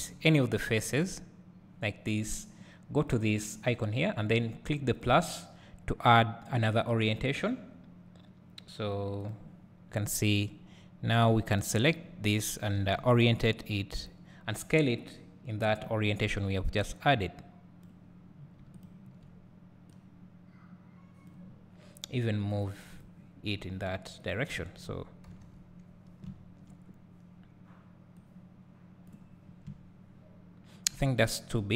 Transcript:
any of the faces like this, go to this icon here and then click the plus to add another orientation. So you can see now we can select this and orientate it and scale it in that orientation we have just added. Even move it in that direction. So I think that's too big.